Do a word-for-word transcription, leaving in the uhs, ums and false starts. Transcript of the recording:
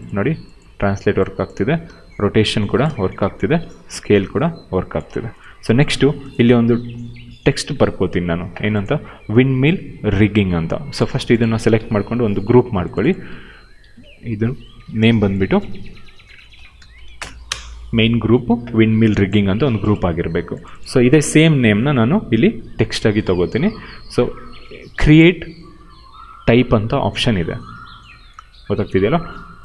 ನೋಡಿ translate work ಆಗ್ತಿದೆ, rotation ಕೂಡ ವರ್ಕ್ ಆಗ್ತಿದೆ, ಸ್ಕೇಲ್ ಕೂಡ ವರ್ಕ್ ಆಗ್ತಿದೆ. ಸೊ ನೆಕ್ಸ್ಟು ಇಲ್ಲಿ ಒಂದು ಟೆಕ್ಸ್ಟ್ ಬರ್ಕೋತೀನಿ ನಾನು, ಏನಂತ ವಿಂಡ್ ಮಿಲ್ ರಿಗ್ಗಿಂಗ್ ಅಂತ. ಸೊ ಫಸ್ಟ್ ಇದನ್ನು ಸೆಲೆಕ್ಟ್ ಮಾಡಿಕೊಂಡು ಒಂದು ಗ್ರೂಪ್ ಮಾಡ್ಕೊಳ್ಳಿ. ಇದು ನೇಮ್ ಬಂದುಬಿಟ್ಟು main group wind mill rigging ಅಂತ ಒಂದು ಗ್ರೂಪ್ ಆಗಿರಬೇಕು. ಸೊ ಇದೇ ಸೇಮ್ ನೇಮ್ನ ನಾನು ಇಲ್ಲಿ ಟೆಕ್ಸ್ಟಾಗಿ ತೊಗೋತೀನಿ. ಸೊ ಕ್ರಿಯೇಟ್ ಟೈಪ್ ಅಂತ ಆಪ್ಷನ್ ಇದೆ, ಗೊತ್ತಾಗ್ತಿದೆಯಲ್ಲ.